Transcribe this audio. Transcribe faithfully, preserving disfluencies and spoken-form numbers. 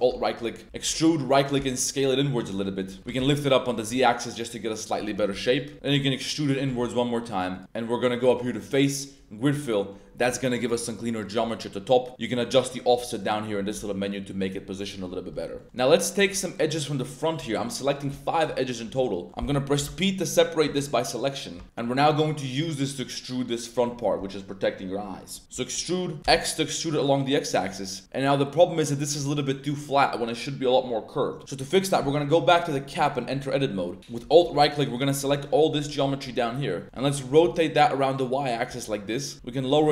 Alt right click, extrude, right click, and scale it inwards a little bit. We can lift it up on the Z axis just to get a slightly better shape. And you can extrude it inwards one more time. And we're gonna go up here to face, grid fill. That's gonna give us some cleaner geometry at the top. You can adjust the offset down here in this little menu to make it position a little bit better. Now let's take some edges from the front here. I'm selecting five edges in total. I'm gonna press P to separate this by selection. And we're now going to use this to extrude this front part, which is protecting your eyes. So extrude, X to extrude it along the X axis. And now the problem is that this is a little bit too flat when it should be a lot more curved. So to fix that, we're gonna go back to the cap and enter edit mode. With Alt right click, we're gonna select all this geometry down here. And let's rotate that around the Y axis like this. We can lower